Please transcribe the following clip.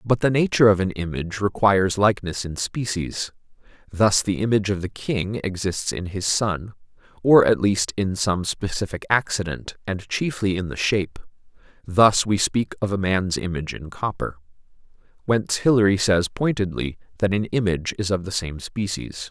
But the nature of an image requires likeness in species. Thus the image of the king exists in his son, or at least in some specific accident, and chiefly in the shape. Thus we speak of a man's image in copper. Whence Hilary says pointedly that an image is of the same species.